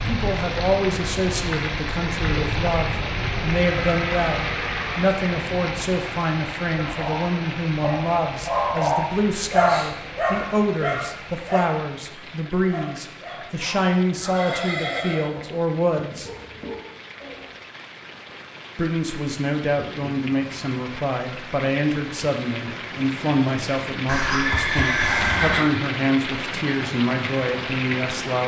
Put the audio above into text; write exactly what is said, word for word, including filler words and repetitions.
People have always associated the country with love, and they have done well. Nothing affords so fine a frame for the woman whom one loves as the blue sky, the odors, the flowers, the breeze, the shining solitude of fields or woods. Prudence was no doubt going to make some reply, but I entered suddenly, and flung myself at Marguerite's feet, covering her hands with tears in my joy at being thus allowed